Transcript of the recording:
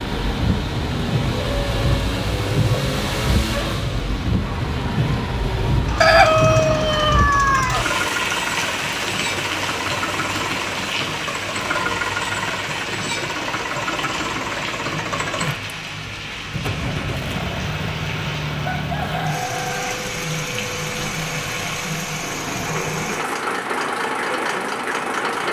(no speech)